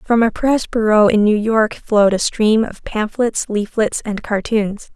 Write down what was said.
From a press bureau in New York flowed a stream of pamphlets, leaflets, and cartoons.